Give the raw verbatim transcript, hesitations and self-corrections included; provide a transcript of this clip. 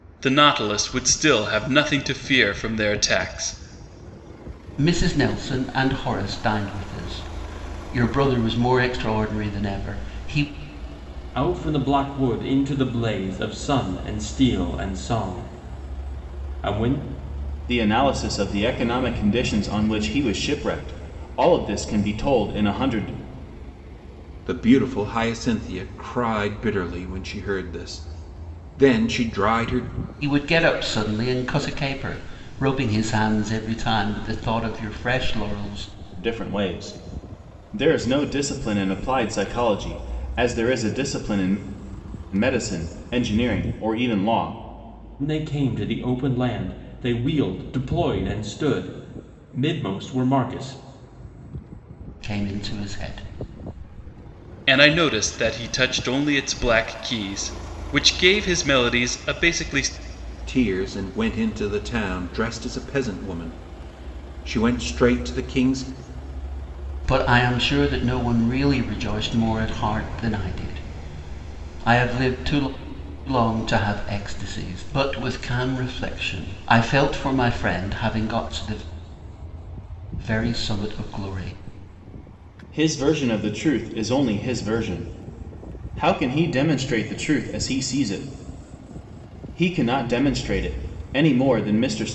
the Nautilus would still have nothing to fear from their attacks. Missus Nelson and Horace dined with us. Your brother was more extraordinary than ever. He... Out from the black wood into the blaze of sun and steel and song. And when... The analysis of the economic conditions on which he was shipwrecked. All of this can be told in a hundred... The beautiful Hyacinthia cried bitterly when she heard this. Then she dried her... He would get up suddenly and cut a caper, rubbing his hands every time with the thought of your fresh laurels. Different ways. There is no discipline in applied psychology, as there is a discipline in medicine, engineering, or even law. When they came to the open land, they wheeled, deployed, and stood. Midmost were Marcus. Came into his head. And I noticed that he touched only its black keys, which gave his melodies a basically... Tears, and went into the town dressed as a peasant woman. She went straight to the king's... But I am sure that no one really rejoiced more at heart than I did. I have lived too long to have ecstasies, but with calm reflection, I felt for my friend having got to the very summit of glory. His version of the truth is only his version. How can he demonstrate the truth as he sees it? He cannot demonstrate it, any more than Mister